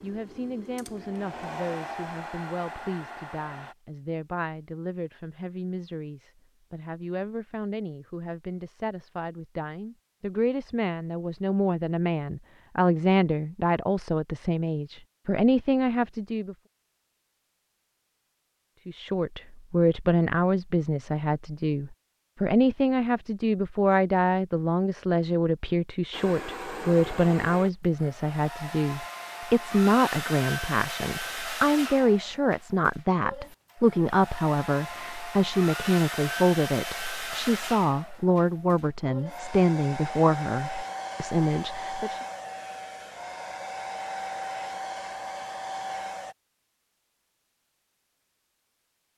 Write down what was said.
You have seen examples enough of those who have been well pleased to die, as thereby delivered from heavy miseries, but have you ever found any who have been dissatisfied with dying? The greatest man that was no more than a man, Alexander, died also at the same age. For anything I have to do before too short, were it but an hour's business I had to do. For anything I have to do before I die, the longest leisure would appear too short, were it but an hour's business I had to do. It's not a grand passion. I'm very sure it's not that. Looking up, however, as she mechanically folded it, she saw Lord Warburton standing before her. This image that she